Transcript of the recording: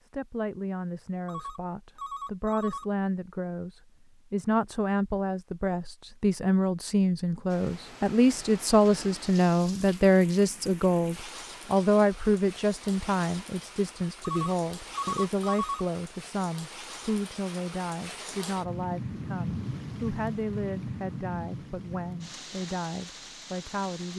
Step lightly on this narrow spot. The broadest land that grows is not so ample as the breast these emerald seams enclose. At least it solaces to know that there exists a gold, although I prove it just in time, its distance to behold. It is a life blow to some, who till they died did not alive become, who had they lived had died, but when they died, vitality